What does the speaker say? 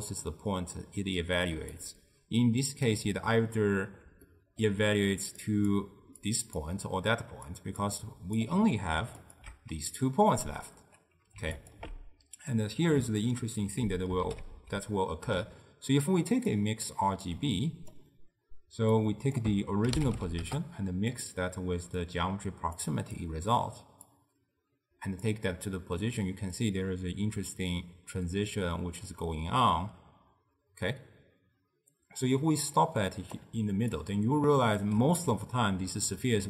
is the point it evaluates. In this case, it either evaluates to this point or that point, because we only have these 2 points left. Okay, and here is the interesting thing that will occur. So if we take a mix RGB, so we take the original position and mix that with the geometry proximity result, and take that to the position, you can see there is an interesting transition which is going on. Okay, so if we stop at in the middle, then you realize most of the time these spheres